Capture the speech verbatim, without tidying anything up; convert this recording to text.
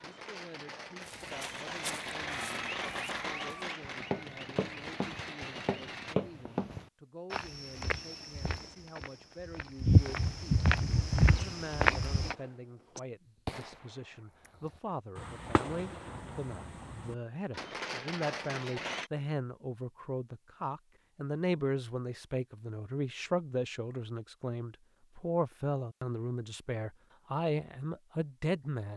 to go to him and take him to see how much better you would feel. He's a man of unoffending, quiet disposition, the father of the family, the man, the head of it. In that family, the hen overcrowed the cock, and the neighbors, when they spake of the notary, shrugged their shoulders and exclaimed, "Poor fellow!" in the room of despair, "I am a dead man."